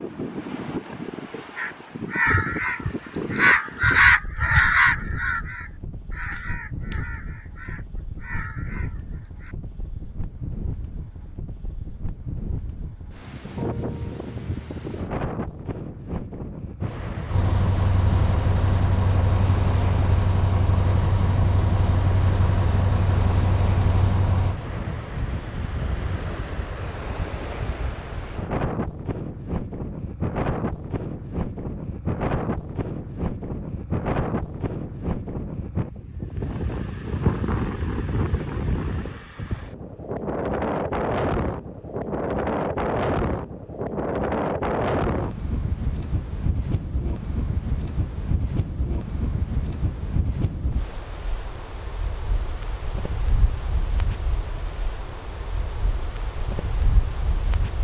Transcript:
(no speech)